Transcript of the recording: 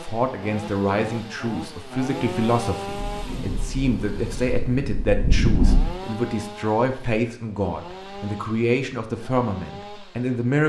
fought against the rising truths of physical philosophy. It seemed that if they admitted that truth, it would destroy faith in God, in the creation of the firmament, and in the miracle